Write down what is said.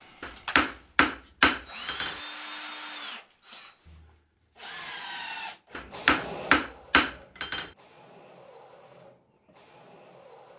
(no speech)